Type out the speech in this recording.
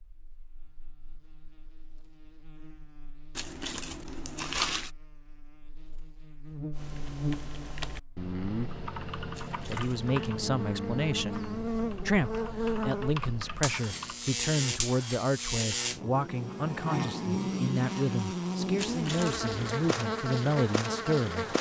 But he was making some explanation. Tramp! At Lincoln's pressure, he turned toward the archway, walking unconsciously in that rhythm, scarcely noticing his movement for the melody and stir of it.